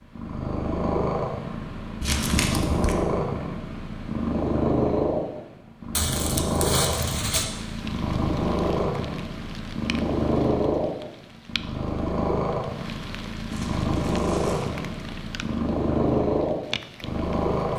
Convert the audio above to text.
(no speech)